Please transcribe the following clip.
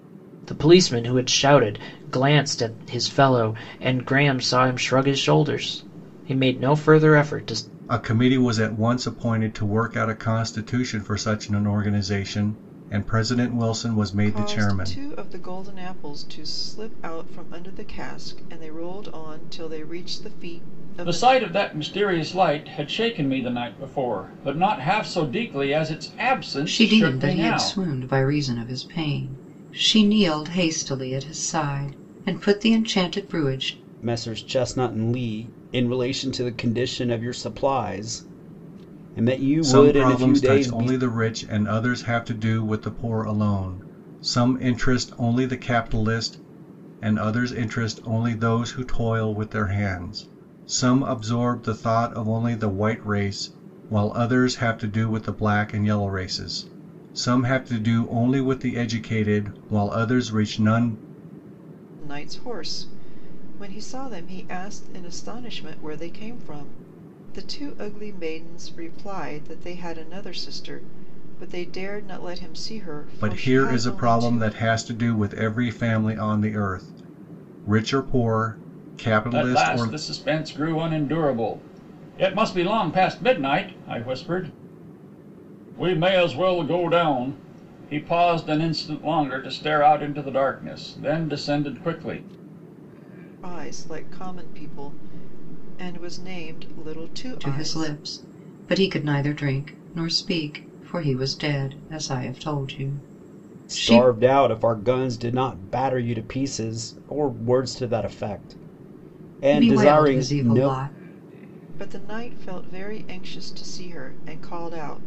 The policeman who had shouted glanced at his fellow, and Graham saw him shrug his shoulders. He made no further effort to... A committee was at once appointed to work out a constitution for such an organization, and President Wilson was made the chairman. 2 of the golden apples to slip out from under the cask, and they rolled on till they reached the feet of the sight of that mysterious light had shaken me the night before, but not half so deeply as its absence. She deemed that he had swooned by reason of his pain. She kneeled hastily at his side, and put the enchanted brewage, Messrs. Chestnut and Lee, in relation to the condition of your supplies, and that you would in a few days... Some problems touch only the rich, and others have to do with the poor alone. Some interest only the capitalist, and others interest only those who toil with their hands. Some absorb the thought of only the white race, while others have to do with the black and yellow races. Some have to do only with the educated, while others reach none. Knight's horse. When he saw them, he asked in astonishment where they came from. The 2 ugly maidens replied that they had another sister, but they dared not let him see her. But here is a problem that has to do with every family on the earth, rich or poor, capitalist or... At last the suspense grew unendurable. "It must be long past midnight," I whispered. "We may as well go down." He paused an instant longer to stare out into the darkness, then descended quickly. Eyes like common people, and was named Little Two Eyes to his lips, but he could neither drink nor speak, for he was dead, as I have told you. Starved out if our guns did not batter you to pieces, or words to that effect. And desiring his evil lot. But the knight felt very anxious to see her, and called out,